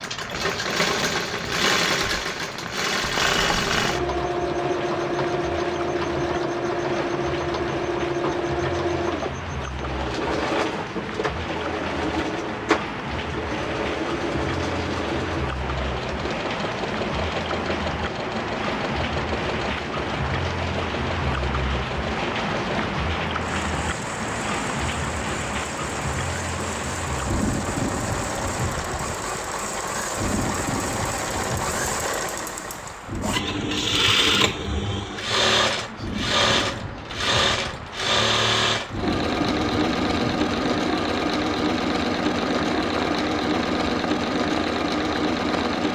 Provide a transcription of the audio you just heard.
(no speech)